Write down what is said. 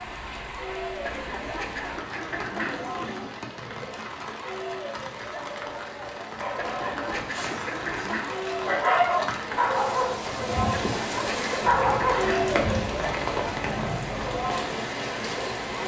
(no speech)